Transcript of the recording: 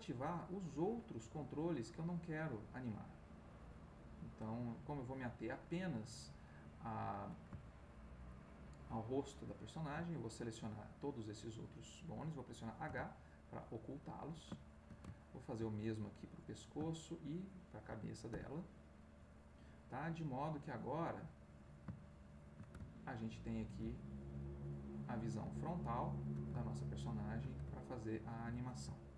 ativar os outros controles que eu não quero animar. Então, como eu vou me ater apenas ao rosto da personagem, eu vou selecionar todos esses outros bones, vou pressionar H para ocultá-los. Vou fazer o mesmo aqui para o pescoço e para a cabeça dela. Tá? De modo que agora a gente tem aqui a visão frontal da nossa personagem para fazer a animação.